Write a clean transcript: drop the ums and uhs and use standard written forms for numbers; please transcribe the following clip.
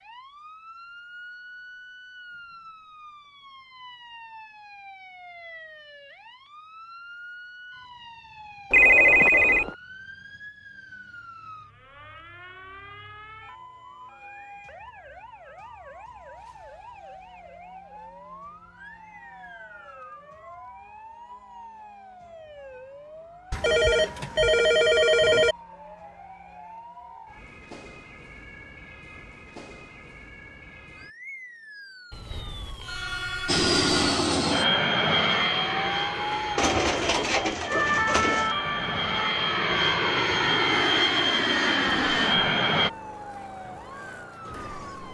(no speech)